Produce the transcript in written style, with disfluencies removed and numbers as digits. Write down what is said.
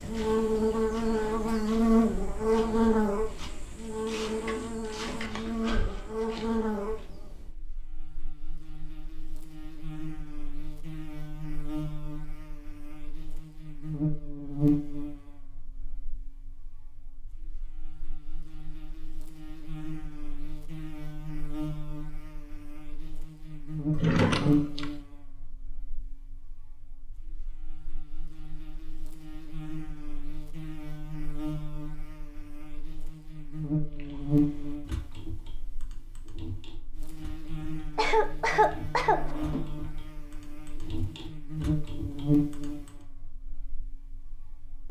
(no speech)